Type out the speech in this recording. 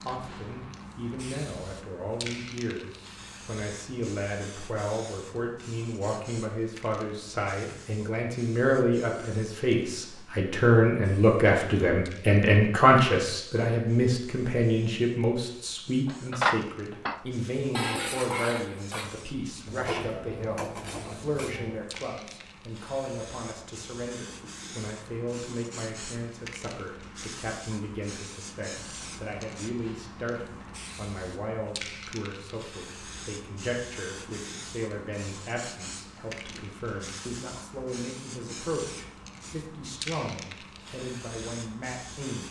Often, even now, after all these years, when I see a lad of 12 or 14 walking by his father's side and glancing merrily up at his face, I turn and look after them, and am conscious that I have missed companionship most sweet and sacred. In vain the poor guardians of the peace rushed up the hill, flourishing their clubs and calling upon us to surrender. When I failed to make my appearance at supper, the captain began to suspect that I had really started on my wild tour southward, a conjecture which Sailor Ben's absence helped to confirm. He was not slow in making his approach, 50 strong, headed by one Matt Amy,